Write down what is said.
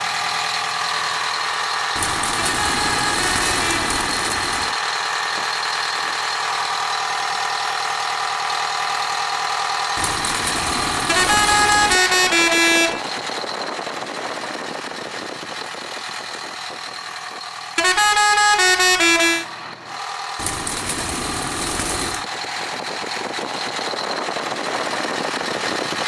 (no speech)